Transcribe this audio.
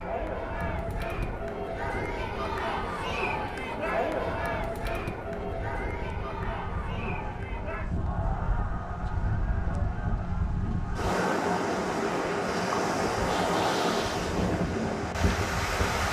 (no speech)